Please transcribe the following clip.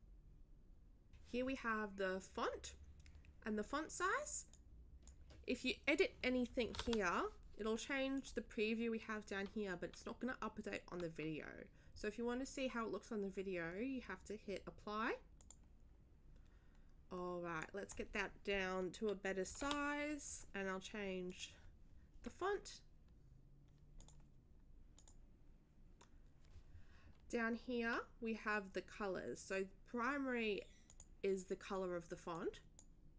Here we have the font and the font size. If you edit anything here, it'll change the preview we have down here, but it's not going to update on the video. So if you want to see how it looks on the video, you have to hit apply. All right, let's get that down to a better size, and I'll change the font. Down here, we have the colors. So primary is the color of the font.